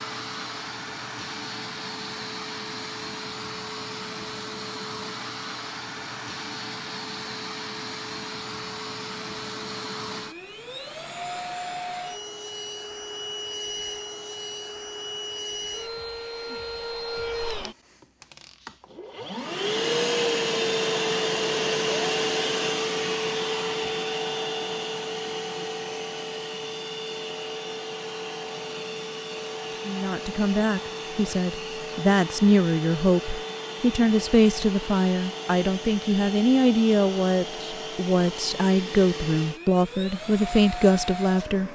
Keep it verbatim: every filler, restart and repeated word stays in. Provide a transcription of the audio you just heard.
Not to come back, he said. That's nearer your hope. He turned his face to the fire. I don't think you have any idea what... what I'd go through, Lawford, with a faint gust of laughter.